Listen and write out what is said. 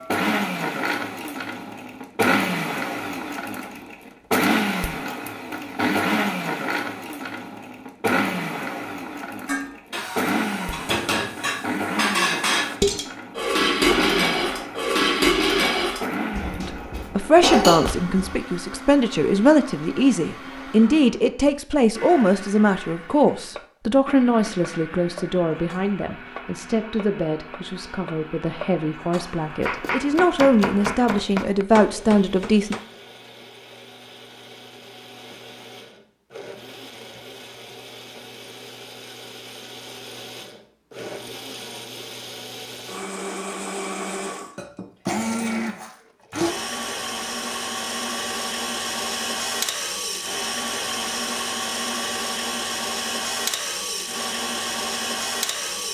A fresh advance in conspicuous expenditure is relatively easy. Indeed, it takes place almost as a matter of course. The doctor noiselessly closed the door behind them and stepped to the bed, which was covered with a heavy horse blanket. It is not only in establishing a devout standard of decent